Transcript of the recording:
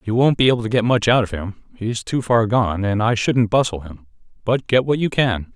You won't be able to get much out of him. He's too far gone, and I shouldn't bustle him. But get what you can.